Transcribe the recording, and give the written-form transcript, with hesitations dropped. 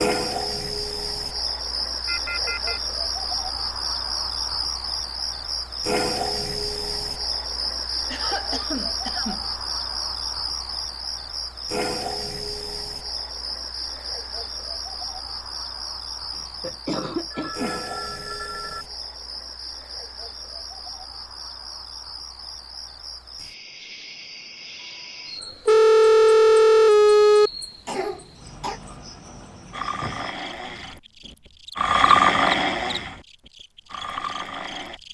(no speech)